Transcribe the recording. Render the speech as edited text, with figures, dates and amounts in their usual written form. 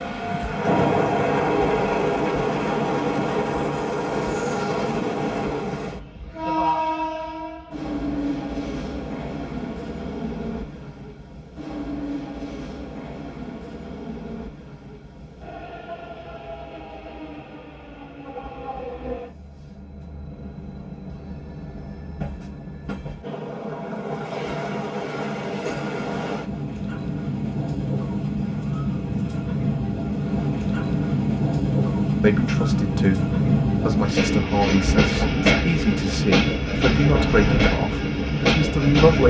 May be trusted to. As my sister Harley says, it's easy to see if I do not break it off. It is the lovely